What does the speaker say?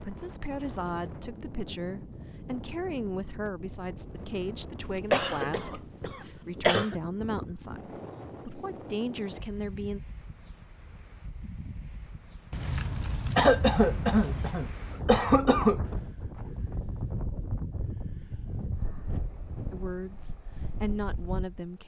Princess Parizade took the pitcher, and carrying with her, besides the cage, the twig, and the flask, returned down the mountainside. But what dangers can there be in... words, and not one of them came.